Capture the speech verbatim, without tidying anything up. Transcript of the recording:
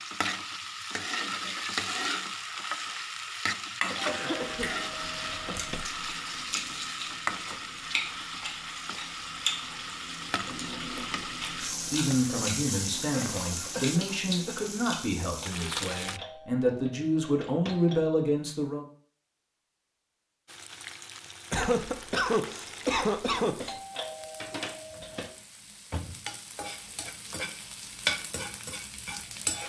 Even from a human standpoint, the nation could not be helped in this way, and that the Jews would only rebel against the Romans.